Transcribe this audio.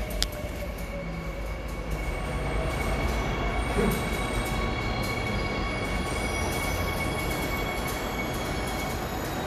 (no speech)